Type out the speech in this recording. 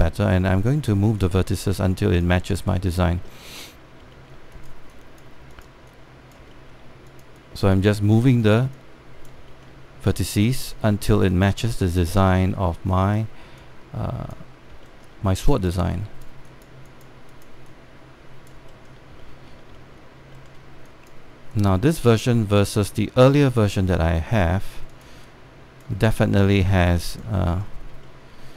better, and I'm going to move the vertices until it matches my design. So I'm just moving the vertices until it matches the design of my my sword design. Now this version versus the earlier version that I have definitely has